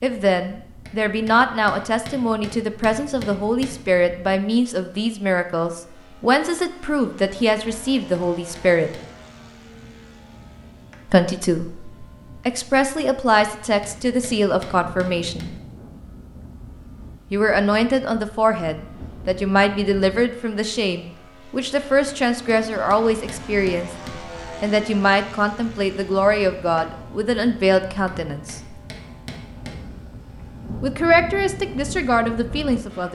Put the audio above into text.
If then there be not now a testimony to the presence of the Holy Spirit by means of these miracles, whence is it proved that he has received the Holy Spirit? 22. Expressly applies the text to the seal of confirmation. You were anointed on the forehead, that you might be delivered from the shame which the first transgressor always experienced, and that you might contemplate the glory of God with an unveiled countenance. With characteristic disregard of the feelings of others,